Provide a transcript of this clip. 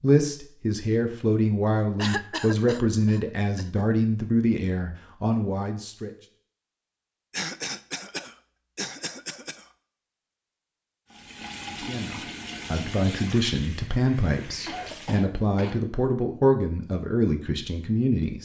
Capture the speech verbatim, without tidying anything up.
Liszt, his hair floating wildly, was represented as darting through the air on wide stretched. Piano, by tradition to panpipes, and applied to the portable organ of early Christian communities.